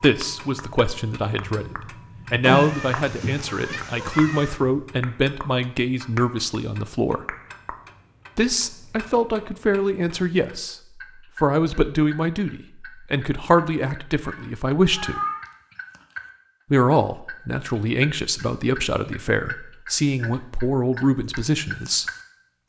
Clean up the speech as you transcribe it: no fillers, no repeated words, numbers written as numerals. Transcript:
This was the question that I had dreaded, and now that I had to answer it, I cleared my throat and bent my gaze nervously on the floor. This I felt I could fairly answer yes, for I was but doing my duty, and could hardly act differently if I wished to. We are all naturally anxious about the upshot of the affair, seeing what poor old Reuben's position is.